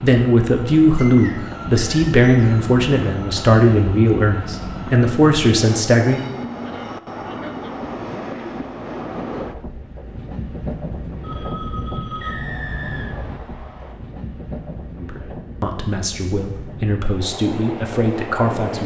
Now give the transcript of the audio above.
Then, with a few halloo, the steed bearing the unfortunate man was started in real earnest, and the forester sent staggering not to Master Will, interposed Stuteley, afraid that Carfax